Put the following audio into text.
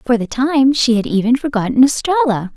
For the time, she had even forgotten Estrella.